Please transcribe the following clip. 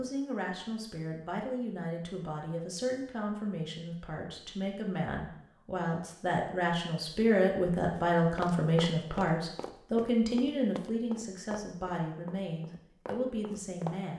Supposing a rational spirit vitally united to a body of a certain conformation of parts to make a man, whilst that rational spirit with that vital conformation of parts, though continued in a fleeting successive body, remains, it will be the same man.